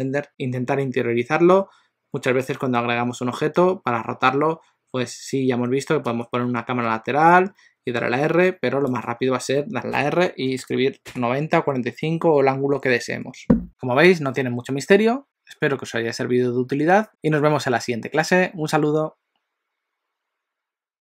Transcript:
intentar interiorizarlo. Muchas veces cuando agregamos un objeto, para rotarlo, pues sí, ya hemos visto que podemos poner una cámara lateral y darle a la R, pero lo más rápido va a ser darle a la R y escribir 90, 45 o el ángulo que deseemos. Como veis, no tiene mucho misterio. Espero que os haya servido de utilidad y nos vemos en la siguiente clase. Un saludo.